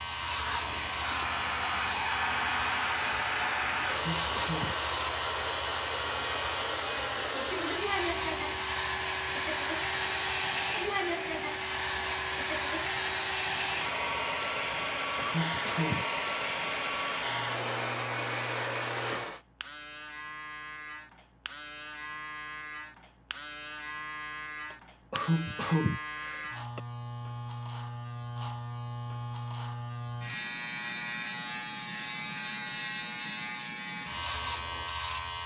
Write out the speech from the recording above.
(no speech)